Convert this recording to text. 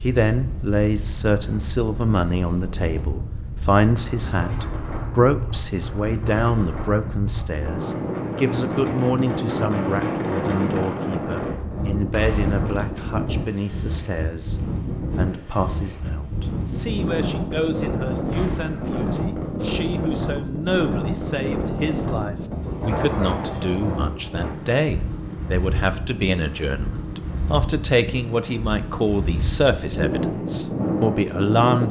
He then lays certain silver money on the table, finds his hat, gropes his way down the broken stairs, gives a good morning to some black wooden doorkeeper in bed in a black hutch beneath the stairs, and passes out. See where she goes in her youth and beauty, she who so nobly saved his life. We could not do much that day. There would have to be an adjournment. After taking what he might call the surface evidence, or be alarmed